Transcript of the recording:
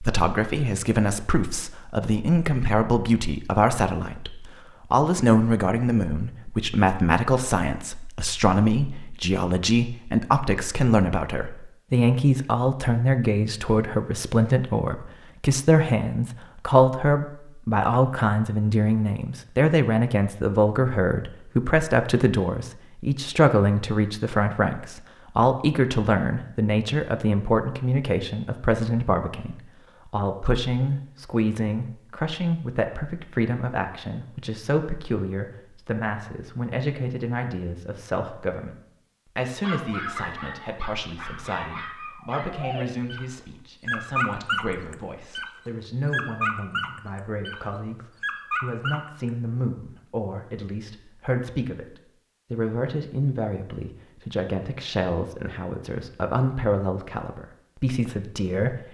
Photography has given us proofs of the incomparable beauty of our satellite. All is known regarding the moon, which mathematical science, astronomy, geology, and optics can learn about her. The Yankees all turned their gaze toward her resplendent orb, kissed their hands, called her by all kinds of endearing names. There they ran against the vulgar herd, who pressed up to the doors, each struggling to reach the front ranks, all eager to learn the nature of the important communication of President Barbicane, all pushing, squeezing, crushing with that perfect freedom of action which is so peculiar to the masses when educated in ideas of self-government. As soon as the excitement had partially subsided, Barbicane resumed his speech in a somewhat graver voice. There is no one among you, my brave colleagues, who has not seen the moon, or, at least, heard speak of it. They reverted invariably to gigantic shells and howitzers of unparalleled caliber, species of deer,